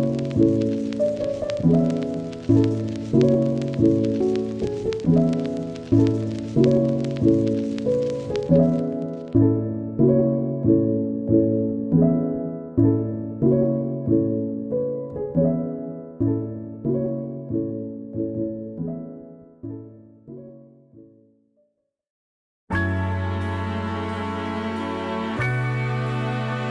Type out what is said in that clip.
(no speech)